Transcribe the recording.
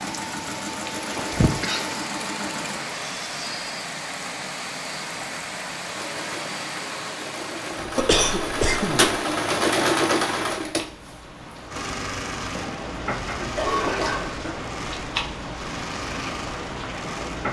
(no speech)